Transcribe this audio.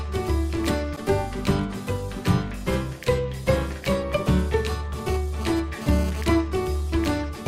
(no speech)